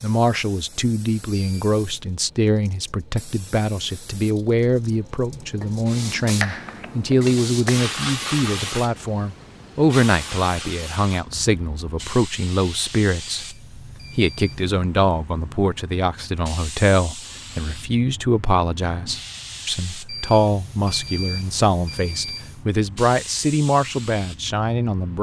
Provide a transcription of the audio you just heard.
The Marshal was too deeply engrossed in steering his protected battleship to be aware of the approach of the morning train until he was within a few feet of the platform. Overnight, Calliope had hung out signals of approaching low spirits. He had kicked his own dog on the porch of the Occidental Hotel and refused to apologize. Tall, muscular, and solemn-faced, with his bright city marshal badge shining on the